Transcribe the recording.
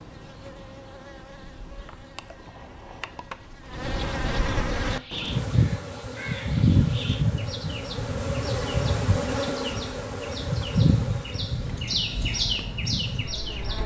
(no speech)